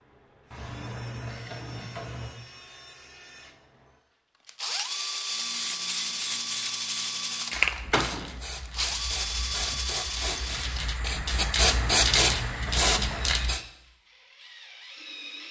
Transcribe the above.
(no speech)